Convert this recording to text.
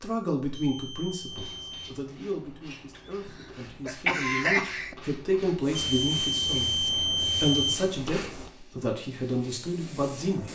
struggle between two principles, the deal between his earthly and his heavenly nature, had taken place within his soul, and at such depth that he had understood it but dimly.